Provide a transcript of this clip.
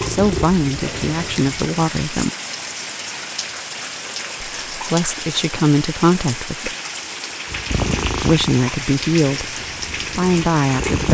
So violent is the action of the water that lest it should come into contact with it, wishing that it could be healed by and by after the